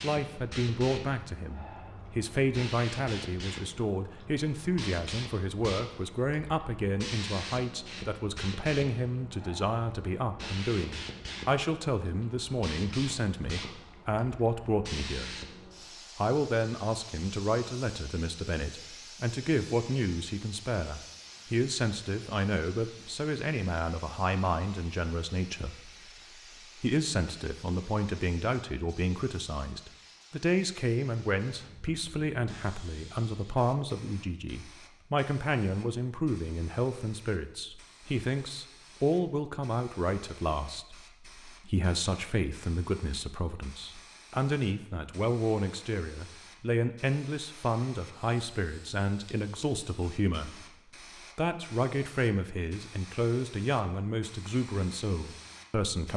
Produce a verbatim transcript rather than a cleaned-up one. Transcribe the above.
Life had been brought back to him. His fading vitality was restored, his enthusiasm for his work was growing up again into a height that was compelling him to desire to be up and doing. I shall tell him this morning who sent me, and what brought me here. I will then ask him to write a letter to Mister Bennet, and to give what news he can spare. He is sensitive, I know, but so is any man of a high mind and generous nature. He is sensitive on the point of being doubted or being criticized. The days came and went, peacefully and happily, under the palms of Ujiji. My companion was improving in health and spirits. He thinks, all will come out right at last. He has such faith in the goodness of Providence. Underneath that well-worn exterior lay an endless fund of high spirits and inexhaustible humour. That rugged frame of his enclosed a young and most exuberant soul, person